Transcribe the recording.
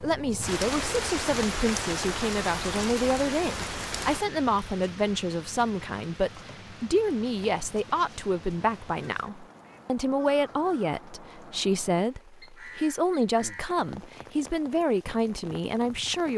Let me see, there were 6 or 7 princes who came about it only the other day. I sent them off on adventures of some kind, but dear me, yes, they ought to have been back by now. Sent him away at all yet, she said. He's only just come. He's been very kind to me, and I'm sure you're